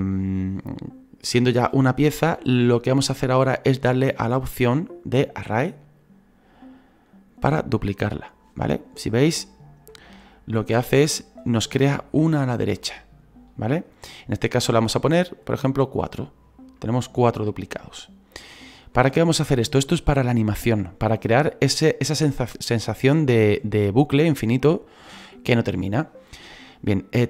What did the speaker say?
siendo ya una pieza, lo que vamos a hacer ahora es darle a la opción de Array para duplicarla, ¿vale? Si veis, lo que hace es, nos crea una a la derecha, ¿vale? En este caso le vamos a poner, por ejemplo, 4. Tenemos 4 duplicados. ¿Para qué vamos a hacer esto? Esto es para la animación, para crear esa sensación de bucle infinito que no termina. Bien,